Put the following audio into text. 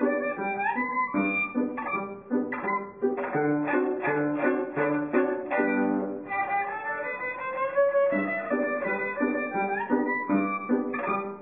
(no speech)